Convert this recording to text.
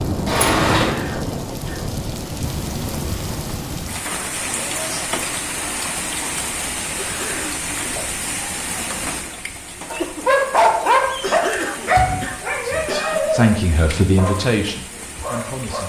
Thanking her for the invitation and promising